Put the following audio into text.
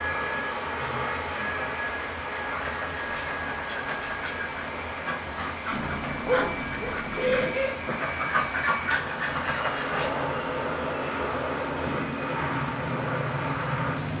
(no speech)